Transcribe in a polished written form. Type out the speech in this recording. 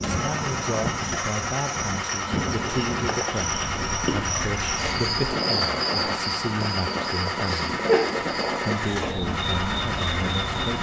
Small exhausts by bagpipers were keyed with the crash of course the fifth act of the Sicilian Maps in the family, can be approved on other level